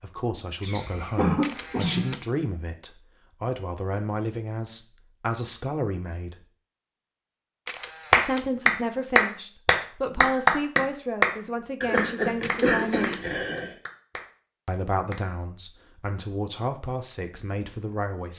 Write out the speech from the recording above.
Of course I shall not go home. I shouldn't dream of it. I'd rather earn my living as a scullery maid." The sentence was never finished, but Paula's sweet voice rose as once again she sang the Sublime Notes. About the Downs, and towards 6:30 made for the railway